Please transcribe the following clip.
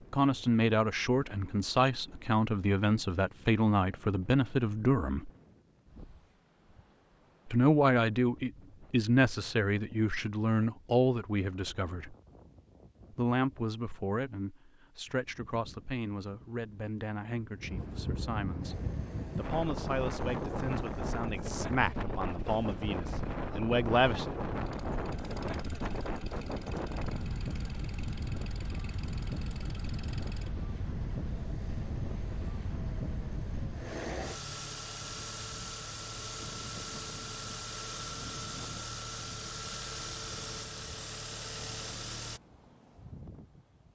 Conniston made out a short and concise account of the events of that fatal night for the benefit of Durham. "To know why I do it is necessary that you should learn all that we have discovered." The lamp was before it, and stretched across the pane was a red bandana handkerchief of Sir Simon's. The palm of Silas Wegg descends with a sounding smack upon the palm of Venus, and Wegg lavishes it.